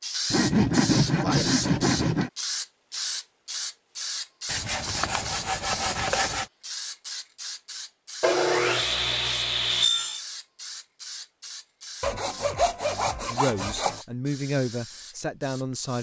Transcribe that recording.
Rose and moving over sat down on the side